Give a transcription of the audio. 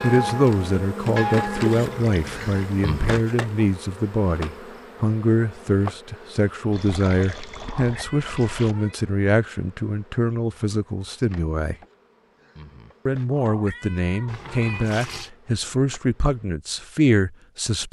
It is those that are called up throughout life by the imperative needs of the body, hunger, thirst, sexual desire, and swift fulfillments in reaction to internal physical stimuli. Red Moore with the name came back, his first repugnance, fear, suspicion,